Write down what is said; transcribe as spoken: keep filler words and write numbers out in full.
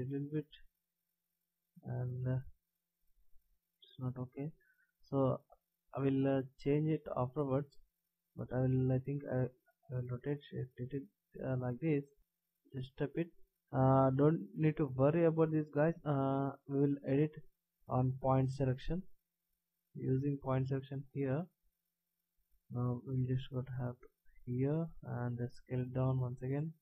a little bit, and uh, it's not okay. So I will uh, change it afterwards, but I will I think I, I will rotate it, rotate it uh, like this. Just step it. Uh, don't need to worry about this, guys. Uh, we will edit on point selection using point selection here. Now we'll just got to have here and scale it down once again.